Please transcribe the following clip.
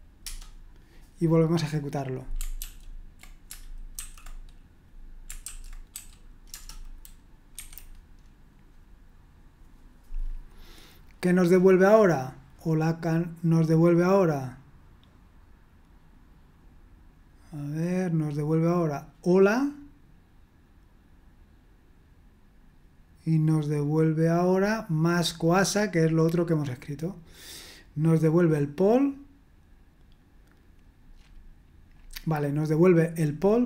Y volvemos a ejecutarlo. ¿Qué nos devuelve ahora? Olacan nos devuelve ahora. A ver, nos devuelve ahora hola. Y nos devuelve ahora más coasa, que es lo otro que hemos escrito. Nos devuelve el pol. Vale, nos devuelve el pol.